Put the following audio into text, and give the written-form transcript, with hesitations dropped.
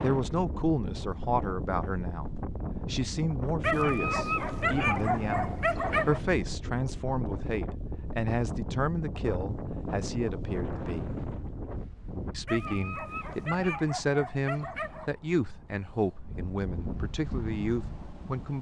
There was no coolness or hauteur about her now. She seemed more furious, even than the animal. Her face transformed with hate, and as determined to kill as he had appeared to be. Speaking, it might have been said of him that youth and hope in women, particularly youth, when